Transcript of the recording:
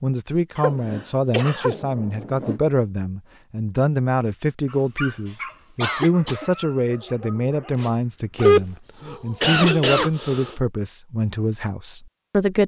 When the 3 comrades saw that Mr. Simon had got the better of them and done them out of 50 gold pieces, they flew into such a rage that they made up their minds to kill him, and seizing their weapons for this purpose, went to his house. For the good